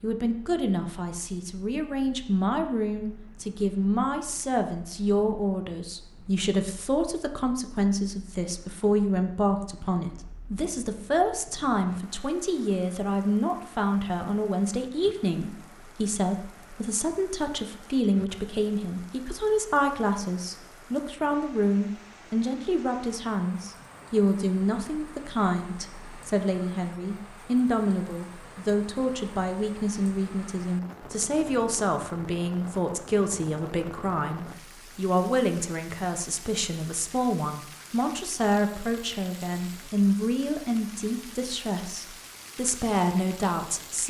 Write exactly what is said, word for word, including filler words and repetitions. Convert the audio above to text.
You had been good enough, I see, to rearrange my room to give my servants your orders. You should have thought of the consequences of this before you embarked upon it. This is the first time for twenty years that I have not found her on a Wednesday evening," he said, with a sudden touch of feeling which became him. He put on his eyeglasses, looked round the room, and gently rubbed his hands. "You will do nothing of the kind," said Lady Henry, indomitable, though tortured by weakness and rheumatism. "To save yourself from being thought guilty of a big crime, you are willing to incur suspicion of a small one." Montresor approached her again, in real and deep distress. Despair, no doubt,